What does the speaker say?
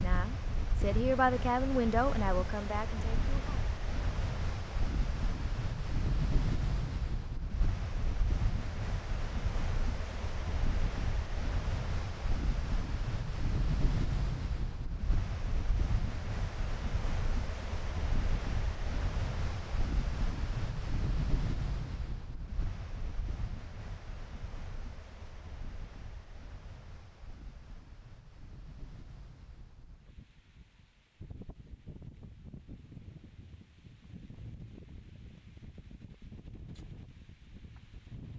Now, sit here by the cabin window, and I will come back and take you home.